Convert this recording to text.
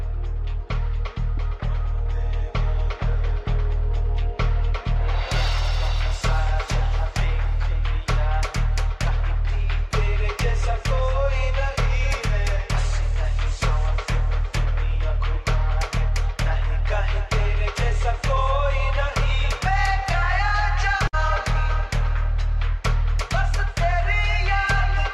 (no speech)